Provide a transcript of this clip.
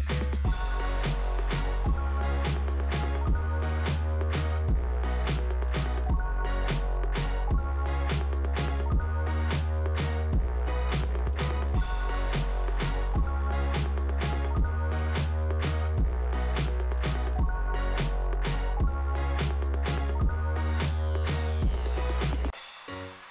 (no speech)